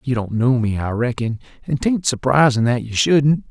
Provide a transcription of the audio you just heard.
You don't know me, I reckon, and 'tain't surprising that you shouldn't.